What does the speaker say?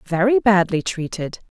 very badly treated.